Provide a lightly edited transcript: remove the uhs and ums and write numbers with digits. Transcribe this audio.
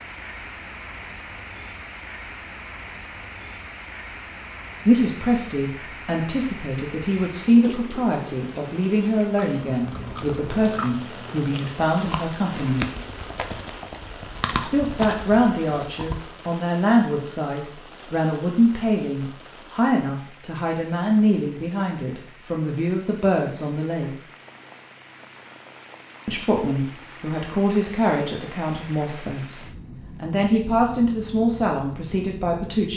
Mrs. Presty anticipated that he would see the propriety of leaving her alone again with the person whom he had found in her company. Built back round the archers, on their landward side, ran a wooden paling, high enough to hide a man kneeling behind it from the view of the birds on the lake. The footman who had called his carriage at the Count of Morcerf's, and then he passed into the small salon preceded by Bertuccio.